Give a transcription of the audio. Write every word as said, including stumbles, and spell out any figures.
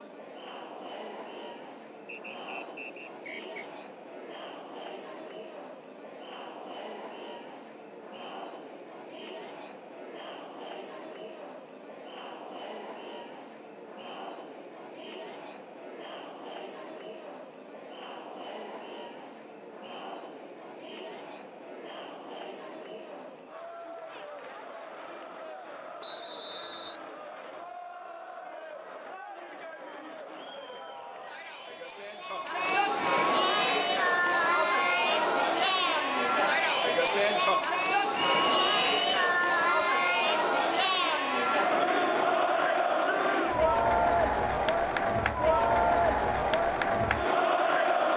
(no speech)